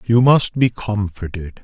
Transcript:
You must be comforted.